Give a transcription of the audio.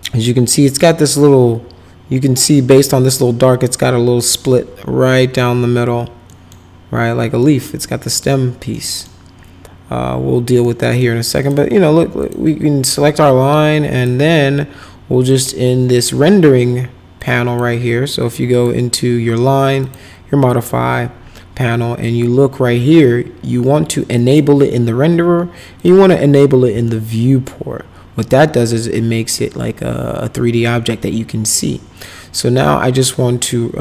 As you can see, it's got this little, you can see based on this little dark, it's got a little split right down the middle, right, like a leaf. It's got the stem piece. We'll deal with that here in a second, but you know, look, we can select our line, and then we'll just in this rendering panel right here. So if you go into your line, your modify panel, and you look right here, you want to enable it in the renderer, you want to enable it in the viewport. What that does is it makes it like a 3D object that you can see. So now I just want to